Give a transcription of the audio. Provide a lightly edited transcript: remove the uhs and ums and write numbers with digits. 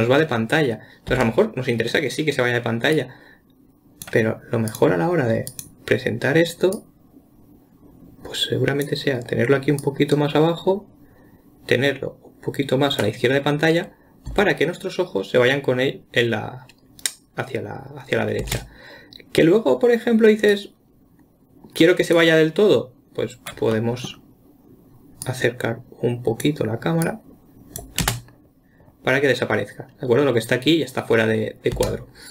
va de pantalla. Entonces a lo mejor nos interesa que sí que se vaya de pantalla. Pero lo mejor a la hora de presentar esto, pues seguramente sea tenerlo aquí un poquito más abajo, tenerlo un poquito más a la izquierda de pantalla, para que nuestros ojos se vayan con él hacia la derecha. Que luego, por ejemplo, dices, quiero que se vaya del todo, pues podemos acercar un poquito la cámara para que desaparezca, ¿de acuerdo? Lo que está aquí ya está fuera de cuadro.